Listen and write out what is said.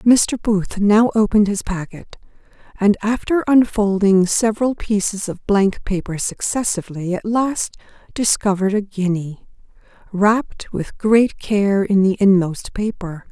Mr. Booth now opened his packet, and after unfolding several pieces of blank paper successively, at last discovered a guinea, wrapped with great care in the inmost paper.